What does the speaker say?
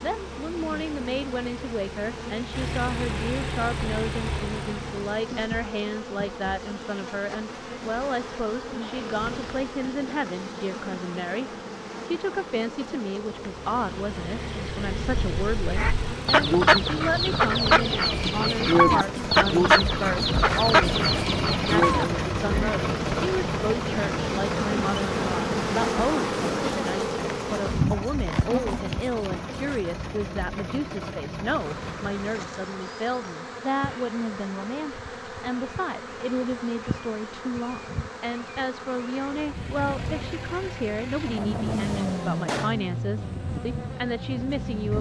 Then, one morning, the maid went in to wake her, and she saw her dear sharp nose lean against the light, and her hands like that in front of her, and, well, I suppose she'd gone to play hymns in heaven, dear Cousin Mary. She took a fancy to me, which was odd, wasn't it, when I'm such a wordling, and she let me come in and out, on her heart, sun, stars, always, and sun rose. She was low church, like my mother-in-law, but a woman, old and ill and curious, with that Medusa's face. No, my nerves suddenly failed me. That wouldn't have been romantic. And besides, it would have made the story too long. And as for Leone, well, if she comes here, nobody need be anxious about my finances, and that she's missing you